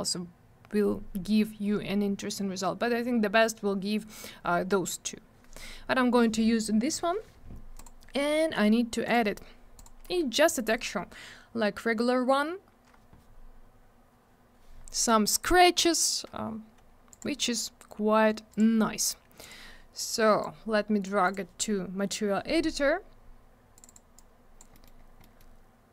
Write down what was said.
also will give you an interesting result, but I think the best will give those two. But I'm going to use this one, and I need to add it. It's just a texture like regular one, some scratches, which is quite nice. So let me drag it to material editor.